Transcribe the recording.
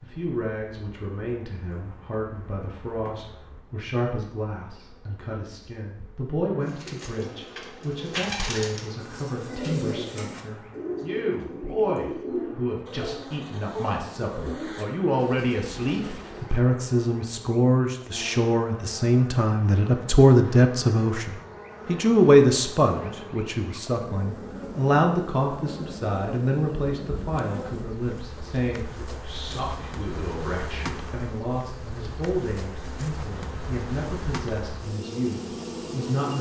The few rags which remained to him, hardened by the frost, were sharp as glass, and cut his skin. The boy went to the bridge, which at that period was a covered timber structure. "You, boy, who have just eaten up my supper, are you already asleep?" The paroxysm scourged the shore at the same time that it uptore the depths of ocean. He drew away the sponge, which he was suckling, allowed the cough to subside, and then replaced the phial to her lips, saying, "Suck, you little wretch." Having lost his old age, he had never possessed in his youth, was not